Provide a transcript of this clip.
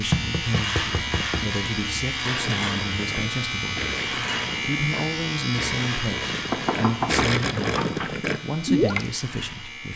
She became ready to be sick or sound and was digestible. Eaten always in the same place, and with the same air, once a day is sufficient,